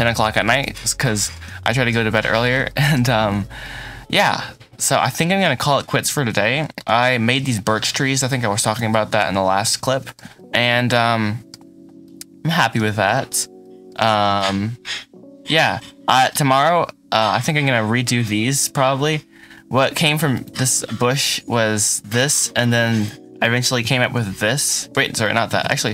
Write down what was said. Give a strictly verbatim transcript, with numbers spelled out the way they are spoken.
ten o'clock at night because I try to go to bed earlier. And um, yeah, so I think I'm going to call it quits for today. I made these birch trees. I think I was talking about that in the last clip. And um, I'm happy with that. Um, yeah, uh, tomorrow uh, I think I'm going to redo these probably. What came from this bush was this, and then I eventually came up with this. Wait, sorry, not that. Actually,